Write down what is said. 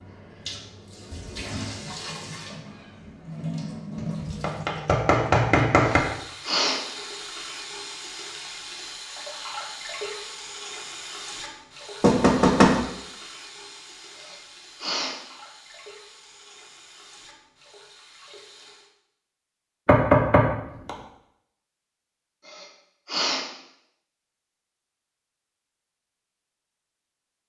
(no speech)